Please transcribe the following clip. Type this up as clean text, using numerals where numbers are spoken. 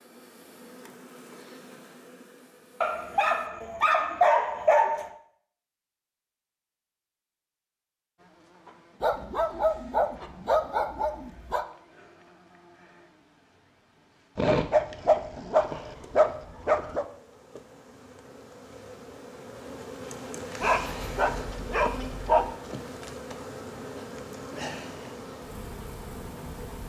(no speech)